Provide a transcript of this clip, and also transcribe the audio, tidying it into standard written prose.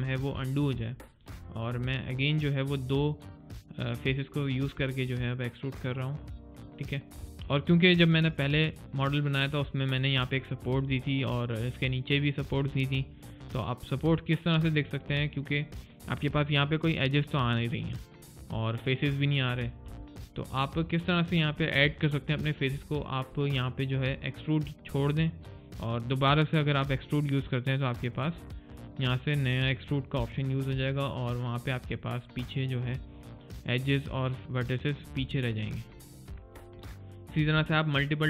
है वो अंडू हो जाए। और मैं अगेन जो है वो 2 फेसेस को यूज़ करके जो है अब एक्सट्रूड कर रहा हूँ, ठीक है। और क्योंकि जब मैंने पहले मॉडल बनाया था उसमें मैंने यहाँ पे एक सपोर्ट दी थी और इसके नीचे भी सपोर्ट दी थी, तो आप सपोर्ट किस तरह से देख सकते हैं, क्योंकि आपके पास यहाँ पे कोई एजेस तो आ नहीं रही हैं और फेसेस भी नहीं आ रहे, तो आप किस तरह से यहाँ पे ऐड कर सकते हैं अपने फेसेस को। आप यहाँ पे जो है एक्सट्रूड छोड़ दें और दोबारा से अगर आप एक्सट्रूड यूज़ करते हैं तो आपके पास यहाँ से नया एक्सट्रूड का ऑप्शन यूज़ हो जाएगा और वहाँ पे आपके पास पीछे जो है एजेस और वर्टिसेस पीछे रह जाएंगे। इसी तरह से आप मल्टीपल